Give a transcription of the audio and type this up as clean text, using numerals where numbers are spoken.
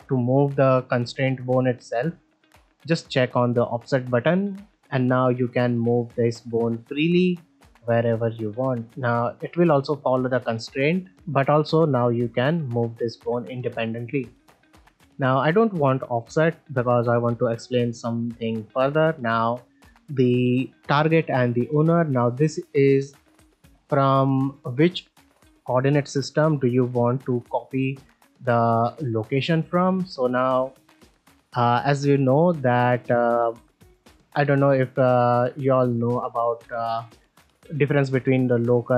to move the constraint bone itself, just check on the offset button, and now you can move this bone freely wherever you want. Now it will also follow the constraint, but also now you can move this bone independently. Now I don't want offset because I want to explain something further. Now the target and the owner, now this is from which coordinate system do you want to copy the location from. So now as you know that I don't know if you all know about difference between the local